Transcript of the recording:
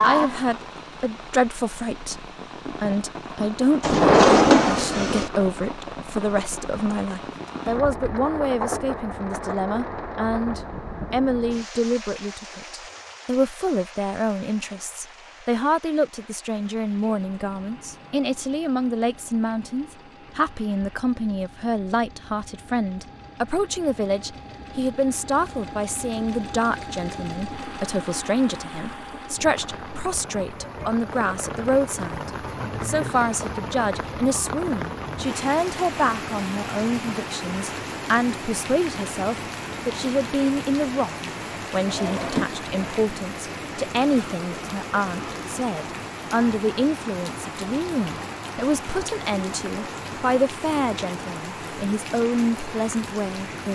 I have had a dreadful fright, and I don't think I shall get over it for the rest of my life. There was but one way of escaping from this dilemma, and Emily deliberately took it. They were full of their own interests. They hardly looked at the stranger in mourning garments. In Italy, among the lakes and mountains, happy in the company of her light-hearted friend. Approaching the village, he had been startled by seeing the dark gentleman, a total stranger to him, stretched prostrate on the grass at the roadside. So far as he could judge, in a swoon. She turned her back on her own convictions and persuaded herself that she had been in the wrong when she had attached importance to anything that her aunt had said under the influence of delirium. It was put an end to by the fair gentleman in his own pleasant way.